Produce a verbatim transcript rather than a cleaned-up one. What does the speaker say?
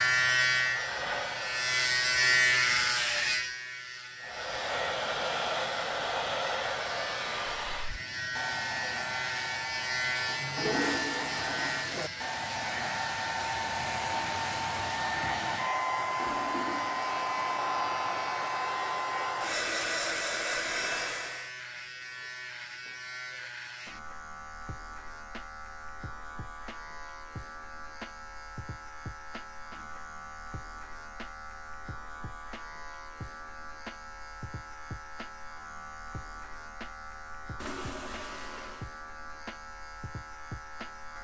(no speech)